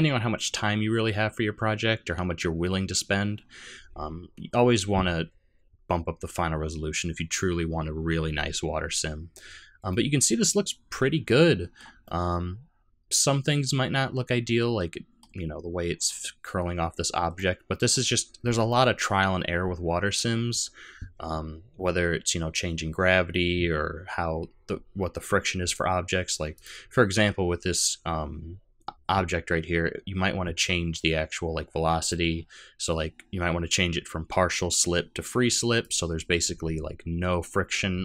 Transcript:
depending on how much time you really have for your project or how much you're willing to spend, you always want to bump up the final resolution if you truly want a really nice water sim. But you can see this looks pretty good. Some things might not look ideal, like, you know, the way it's curling off this object, but this is just, there's a lot of trial and error with water sims, whether it's, you know, changing gravity or what the friction is for objects. Like, for example, with this object right here, you might want to change the actual like velocity. So like you might want to change it from partial slip to free slip, so there's basically like no friction